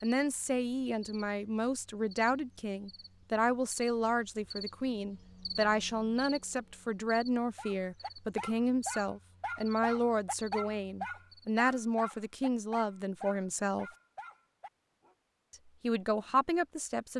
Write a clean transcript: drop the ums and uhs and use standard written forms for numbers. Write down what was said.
And then say ye unto my most redoubted king, that I will say largely for the queen, that I shall none accept for dread nor fear, but the king himself, and my lord Sir Gawain, and that is more for the king's love than for himself. He would go hopping up the steps of